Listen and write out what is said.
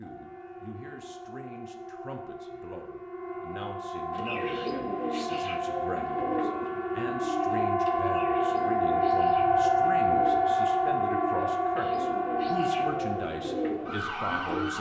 you hear strange trumpets blow, announcing another scissors graze, and strange bells ringing from strings suspended across carts whose merchandise is bottles